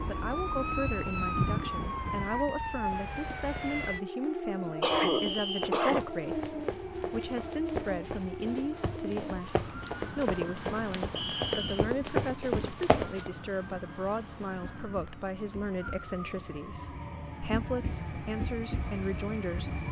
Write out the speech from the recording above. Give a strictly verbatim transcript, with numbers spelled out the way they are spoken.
But I will go further in my deductions, and I will affirm that this specimen of the human family is of the Japhetic race, which has since spread from the Indies to the Atlantic. Nobody was smiling, but the learned professor was frequently disturbed by the broad smiles provoked by his learned eccentricities. Pamphlets, answers, and rejoinders